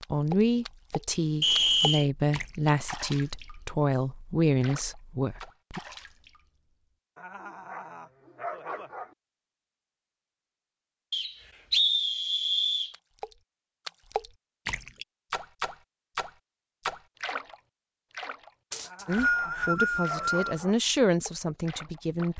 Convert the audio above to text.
ennui, fatigue, labour, lassitude, toil, weariness, work. Or deposited as an assurance of something to be given